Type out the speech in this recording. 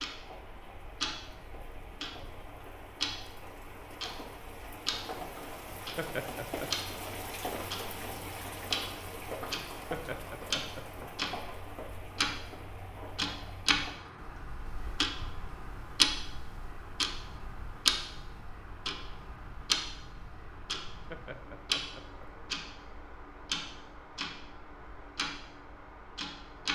(no speech)